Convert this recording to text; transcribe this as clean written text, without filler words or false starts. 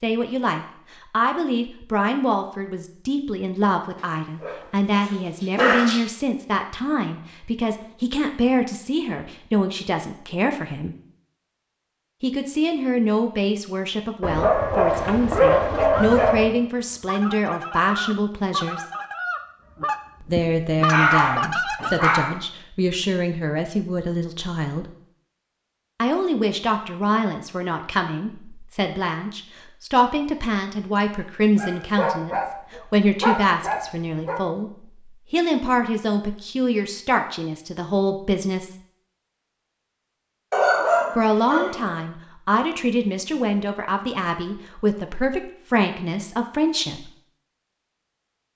Say what you like. I believe Brian Walford was deeply in love with Ida, and that he has never been here since that time, because he can't bear to see her, knowing she doesn't care for him. He could see in her no base worship of wealth for its own sake, no craving for splendour or fashionable pleasures. There, madame, said the judge, reassuring her as he would a little child. I only wish Dr. Rylance were not coming, said Blanche, stopping to pant and wipe her crimson countenance, when her 2 baskets were nearly full. He'll impart his own peculiar starchiness to the whole business. For a long time, Ida treated Mr. Wendover of the Abbey with the perfect frankness of friendship.